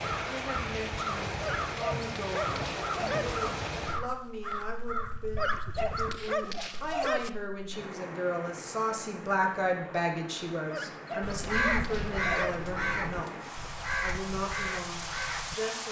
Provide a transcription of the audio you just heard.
Det har de lært til overdådigt. And they would love me and I would have been a good woman. I mind her when she was a girl, a saucy black-eyed baggage she was. I must leave you for a minute while I run for help. I will not be long. Just